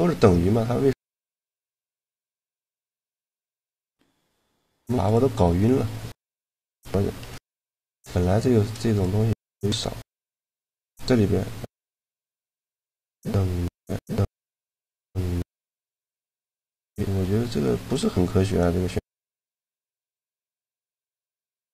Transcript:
都是等于吗？它为喇叭都搞晕了。本来这种东西就少，这里边等于，我觉得这个不是很科学啊，这个选。